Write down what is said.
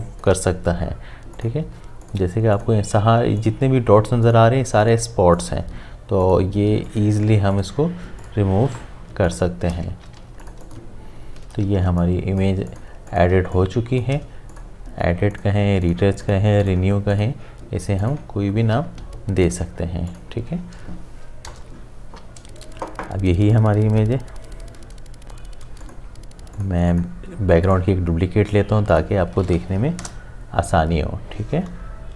कर सकता है। ठीक है, जैसे कि आपको यहाँ जितने भी डॉट्स नज़र आ रहे हैं सारे स्पॉट्स हैं, तो ये ईज़िली हम इसको रिमूव कर सकते हैं। तो ये हमारी इमेज एडिट हो चुकी है। एडिट कहें, रीटच कहें, रिन्यू कहें, इसे हम कोई भी नाम दे सकते हैं। ठीक है, अब यही हमारी इमेज है। मैं बैकग्राउंड की एक डुप्लीकेट लेता हूँ ताकि आपको देखने में आसानी हो। ठीक है,